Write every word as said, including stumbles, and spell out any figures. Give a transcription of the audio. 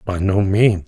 By no means.